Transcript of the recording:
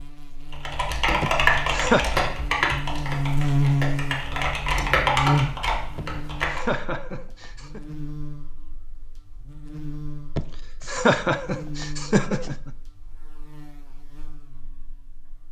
(no speech)